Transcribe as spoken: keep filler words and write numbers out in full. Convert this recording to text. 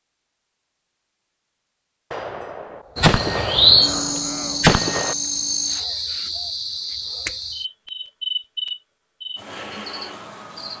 Wow.